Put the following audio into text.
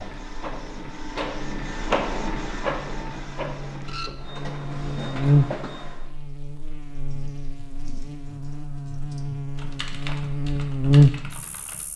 (no speech)